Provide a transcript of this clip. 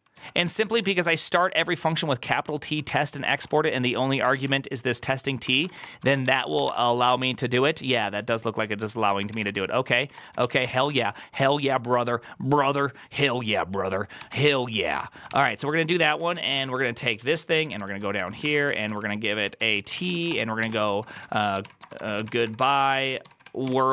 And simply because I start every function with capital T, test, and export it, and the only argument is this testing T, then that will allow me to do it. Yeah, that does look like it is allowing me to do it. Okay, hell yeah, brother, hell yeah, brother, hell yeah. All right, so we're going to do that one, and we're going to take this thing, and we're going to go down here, and we're going to give it a T, and we're going to go goodbye, world.